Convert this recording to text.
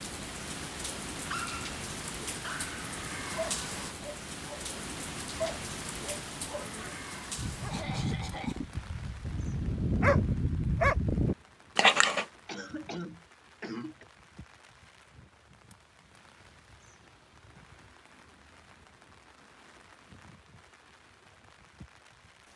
(no speech)